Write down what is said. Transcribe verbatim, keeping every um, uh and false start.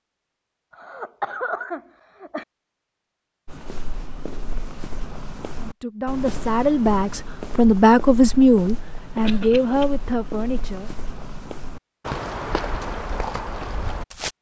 Took down the saddlebags from the back of his mule and gave her with her furniture.